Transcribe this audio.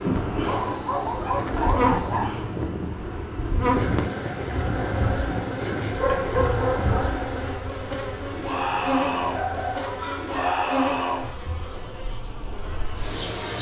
Wow! Wow!